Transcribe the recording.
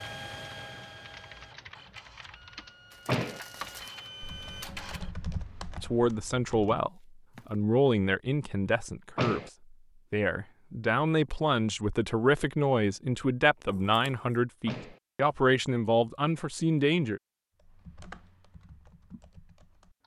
Toward the central well, unrolling their incandescent curves. There, down they plunged with a terrific noise into a depth of 900 feet. The operation involved unforeseen dangers.